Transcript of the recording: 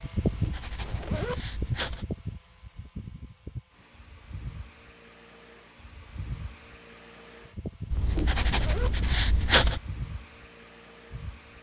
(no speech)